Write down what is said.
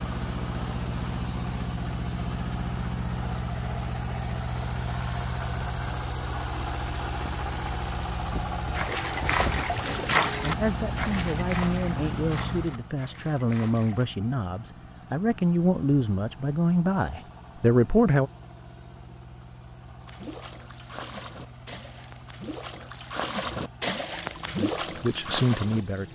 As that train riding in ain't well suited to fast traveling among brushy knobs, I reckon you won't lose much by going by. Their report, however, which seemed to me better.